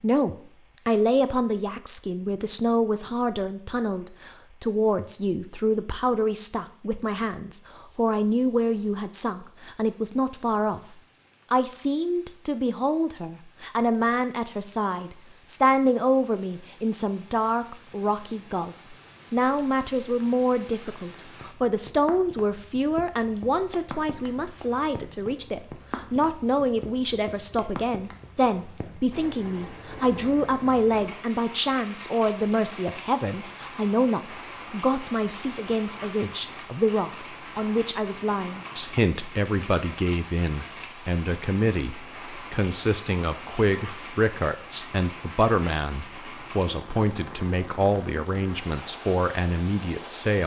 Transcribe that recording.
No, I lay upon the yak skin where the snow was harder and tunnelled towards you through the powdery stuff with my hands, for I knew where you had sunk, and it was not far off. I seemed to behold her, and a man at her side, standing over me in some dark rocky gulf. Now matters were more difficult, for the stones were fewer, and once or twice we must slide to reach them, not knowing if we should ever stop again. Then, bethinking me, I drew up my legs, and by chance or the mercy of heaven, I know not, got my feet against a ridge of the rock on which I was lying. This hint everybody gave in, and a committee, consisting of Quigg, Rickarts, and the butterman, was appointed to make all the arrangements for an immediate sail.